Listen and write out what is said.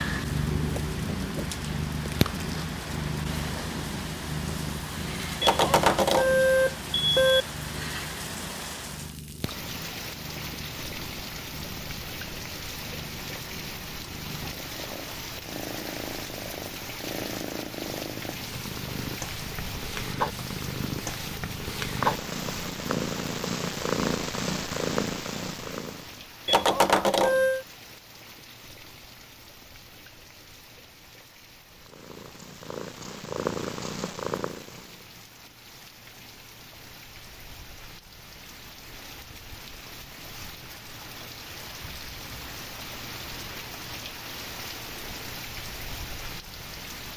(no speech)